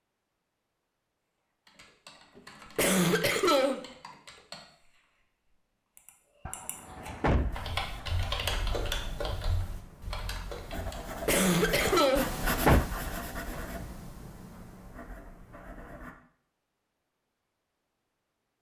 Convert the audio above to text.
(no speech)